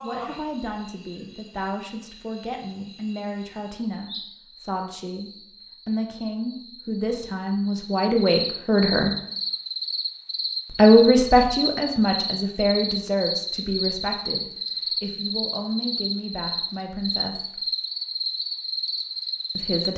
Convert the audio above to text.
"What have I done to thee that thou shouldst forget me and marry Troutina?" sobbed she. And the king, who this time was wide awake, heard her. "I will respect you as much as a fairy deserves to be respected, if you will only give me back my princess."